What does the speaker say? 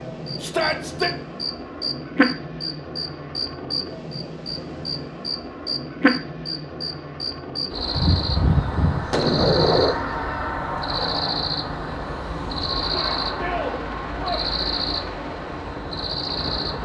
Stand still!